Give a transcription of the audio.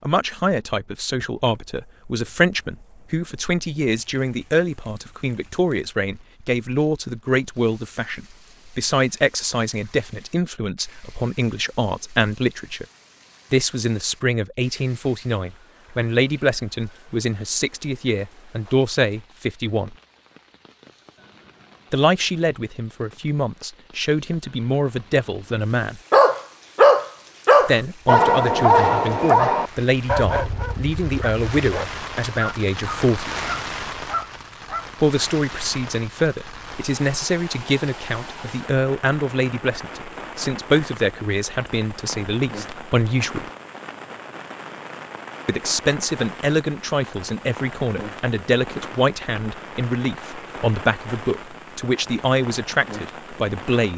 A much higher type of social arbiter was a Frenchman who for 20 years during the early part of Queen Victoria's reign gave law to the great world of fashion, besides exercising a definite influence upon English art and literature. This was in the spring of 1849, when Lady Blessington was in her 60th year and D'Orsay 51. The life she led with him for a few months showed him to be more of a devil than a man. Then, after other children had been born, the lady died, leaving the Earl a widower at about the age of 40. Before the story proceeds any further, it is necessary to give an account of the Earl and of Lady Blessington, since both of their careers had been, to say the least, unusual. With expensive and elegant trifles in every corner and a delicate white hand in relief on the back of the book, to which the eye was attracted by the blaze